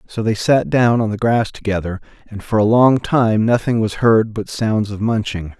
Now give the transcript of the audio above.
So they sat down on the grass together, and for a long time nothing was heard but sounds of munching.